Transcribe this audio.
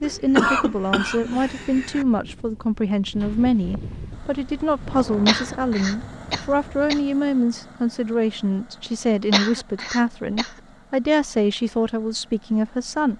This inapplicable answer might have been too much for the comprehension of many, but it did not puzzle Mrs. Alling, for after only a moment's consideration she said in a whisper to Catherine, "I dare say she thought I was speaking of her son."